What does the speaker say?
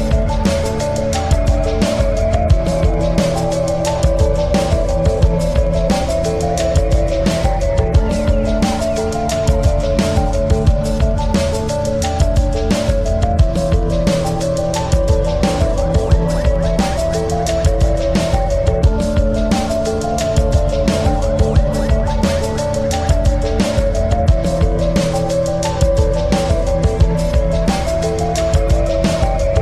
(no speech)